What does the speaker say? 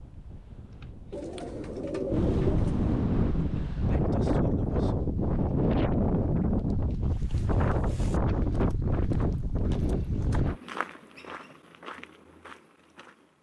Echt assurdo questo.